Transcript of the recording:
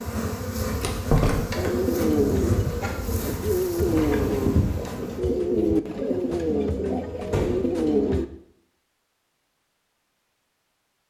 (no speech)